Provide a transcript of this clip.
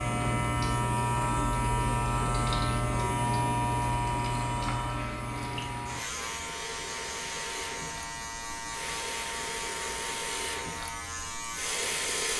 (no speech)